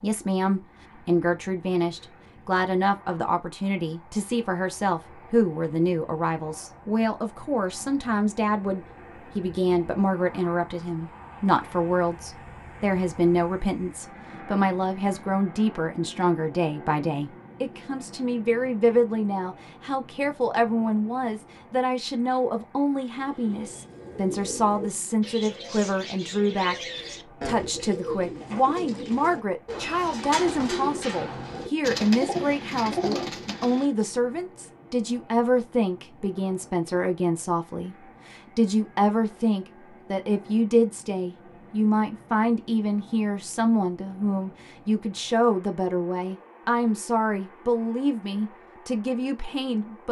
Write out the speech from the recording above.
"Yes, ma'am," and Gertrude vanished, glad enough of the opportunity to see for herself who were the new arrivals. "Well, of course, sometimes Dad would—" he began, but Margaret interrupted him. "Not for worlds. There has been no repentance, but my love has grown deeper and stronger day by day. It comes to me very vividly now how careful everyone was that I should know of only happiness." Spencer saw the sensitive quiver and drew back, touched to the quick. "Why, Margaret, child, that is impossible. Here in this great house with only the servants?" "Did you ever think," began Spencer again softly, "did you ever think that if you did stay, you might find even here someone to whom you could show the better way? I am sorry, believe me, to give you pain, but